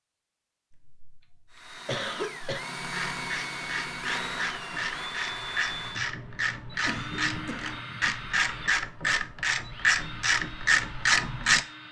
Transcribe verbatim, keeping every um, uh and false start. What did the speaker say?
(no speech)